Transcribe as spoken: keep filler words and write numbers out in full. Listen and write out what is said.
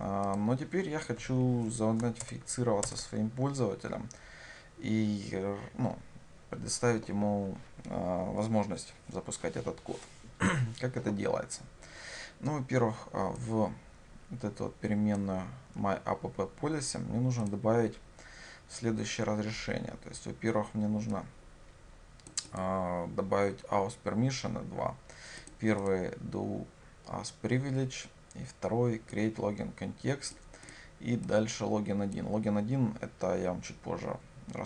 Но теперь я хочу зааутентифицироваться своим пользователем и ну, предоставить ему возможность запускать этот код. Как это делается? Ну, во-первых, в вот эту вот переменную myAppPolicy мне нужно добавить следующее разрешение. То есть, во-первых, мне нужно добавить AusPermission два. Первый do AusPrivilege и второй create login context и дальше логин один. логин один это я вам чуть позже